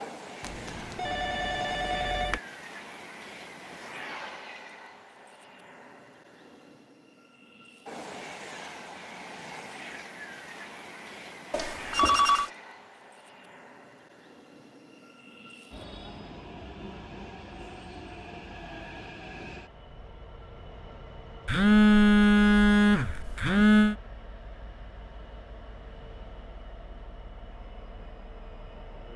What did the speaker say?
(no speech)